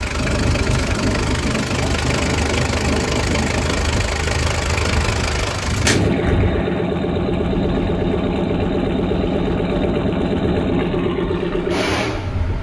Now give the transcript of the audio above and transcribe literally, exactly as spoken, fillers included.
(no speech)